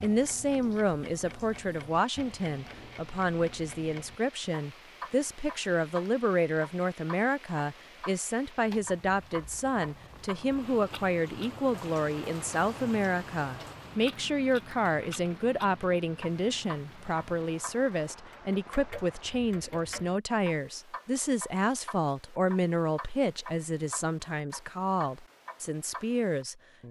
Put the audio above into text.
In this same room is a portrait of Washington, upon which is the inscription, "This picture of the liberator of North America is sent by his adopted son to him who acquired equal glory in South America." Make sure your car is in good operating condition, properly serviced, and equipped with chains or snow tires. This is asphalt, or mineral pitch as it is sometimes called. In Spears,